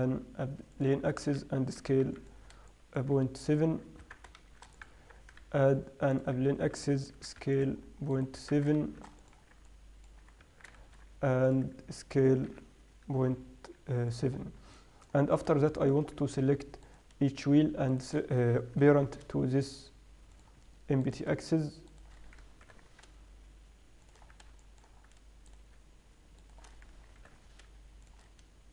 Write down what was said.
lane axis and scale 0.7, add an lane axis, scale 0.7 and scale 0.7. And after that I want to select each wheel and parent to this empty axis.